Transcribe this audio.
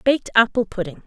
Baked apple pudding.